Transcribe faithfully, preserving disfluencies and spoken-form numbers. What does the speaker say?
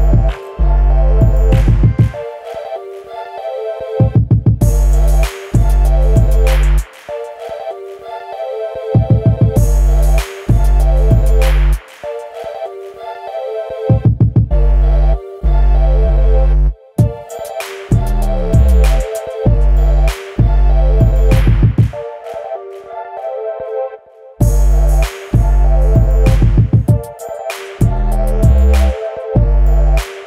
(no speech)